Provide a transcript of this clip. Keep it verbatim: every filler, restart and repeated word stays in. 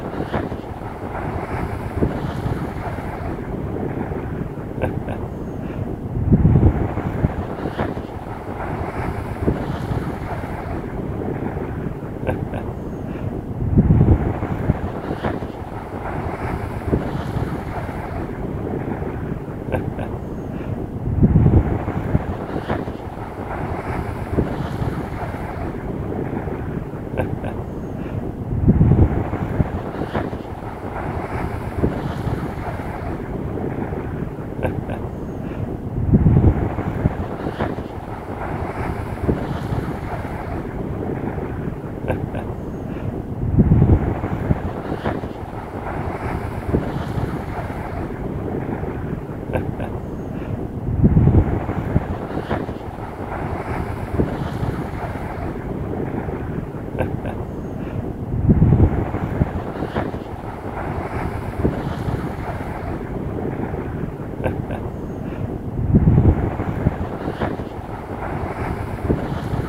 (no speech)